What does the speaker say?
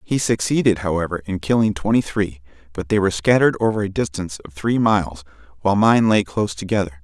He succeeded, however, in killing 23, but they were scattered over a distance of 3 miles, while mine lay close together.